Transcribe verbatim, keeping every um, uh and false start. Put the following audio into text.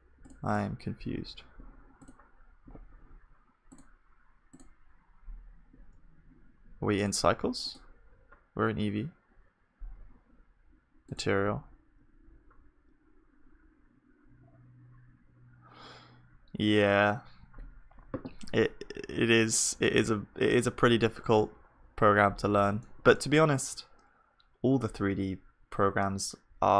I am confused. Are we in cycles? We're in E V. Material. Yeah. It it is it is a it is a pretty difficult program to learn. But to be honest, all the three D programs